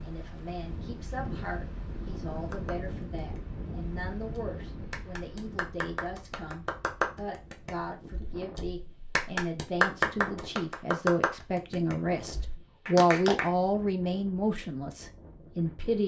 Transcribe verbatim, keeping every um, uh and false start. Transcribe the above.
And if a man keeps up heart, he's all the better for that, and none the worse when the evil day does come. But God forgive thee, and advanced to the chief as though expecting a rest, while we all remained motionless in pity